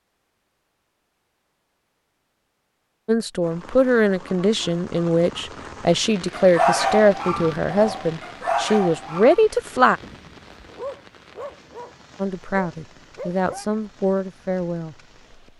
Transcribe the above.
Windstorm put her in a condition in which, as she declared hysterically to her husband, she was ready to fly. On to Prouty, without some word of farewell.